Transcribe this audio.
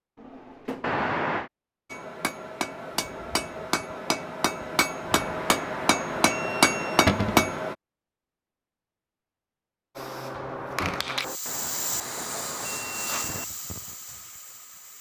(no speech)